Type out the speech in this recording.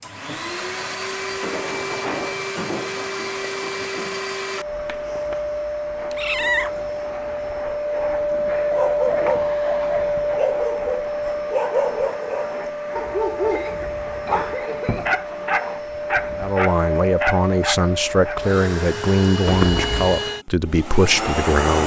Line lay upon a sun-struck clearing that gleamed orange color to be pushed to the ground.